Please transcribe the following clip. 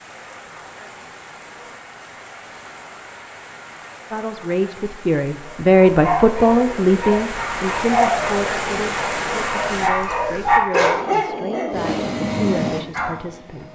Battles raged with fury, varied by football, leaping, and kindred sports pitted between those great gorillas and strained battles between their vicious participants.